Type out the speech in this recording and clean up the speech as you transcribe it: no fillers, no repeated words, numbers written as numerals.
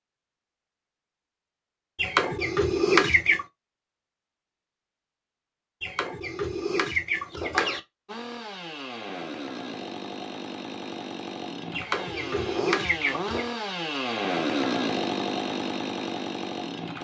(no speech)